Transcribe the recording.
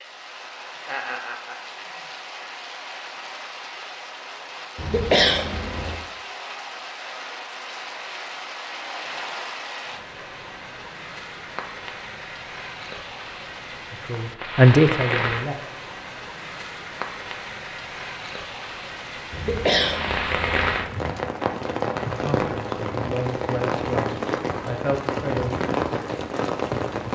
Ah. True. Until sabi nila. Oh, don't smell as well. I felt the same.